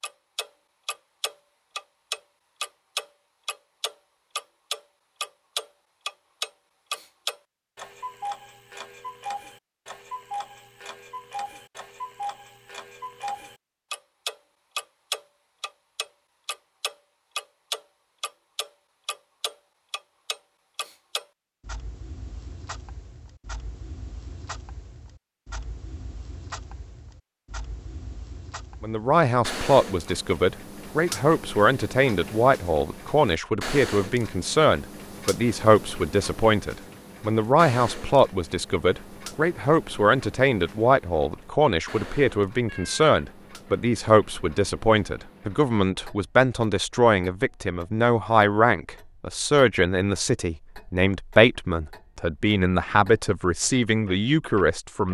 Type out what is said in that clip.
When the Rye House plot was discovered, great hopes were entertained at Whitehall that Cornish would appear to have been concerned, but these hopes were disappointed. When the Rye House plot was discovered, great hopes were entertained at Whitehall that Cornish would appear to have been concerned, but these hopes were disappointed. The government was bent on destroying a victim of no high rank, a surgeon in the city, named Bateman, had been in the habit of receiving the Eucharist from